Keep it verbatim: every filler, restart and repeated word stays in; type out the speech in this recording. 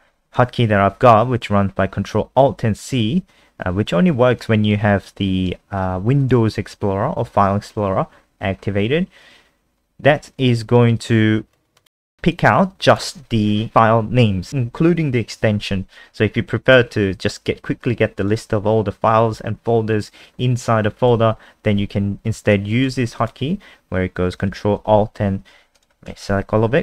hotkey that I've got, which runs by Control Alt and C, uh, which only works when you have the uh, Windows Explorer or File Explorer activated. That is going to pick out just the file names, including the extension. So if you prefer to just get quickly get the list of all the files and folders inside a folder, then you can instead use this hotkey where it goes Control Alt and select all of it.